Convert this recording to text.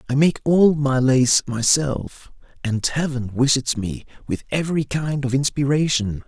I make all my lace myself, and heaven visits me with every kind of inspiration.